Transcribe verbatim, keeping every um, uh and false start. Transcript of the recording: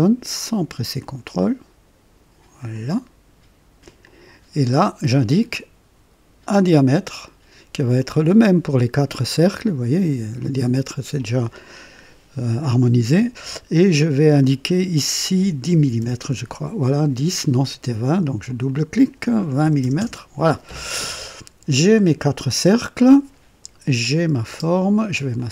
sans presser contrôle. Voilà. Et là, j'indique un diamètre qui va être le même pour les quatre cercles. Vous voyez, le diamètre c'est déjà euh, harmonisé. Et je vais indiquer ici dix millimètres, je crois. Voilà, dix, non, c'était vingt, donc je double-clique, vingt millimètres. Voilà. J'ai mes quatre cercles, j'ai ma forme, je vais